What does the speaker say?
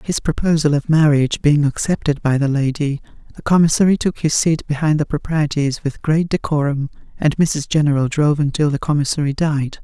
His proposal of marriage being accepted by the lady, the commissary took his seat behind the proprieties with great decorum, and Mrs. General drove until the commissary died.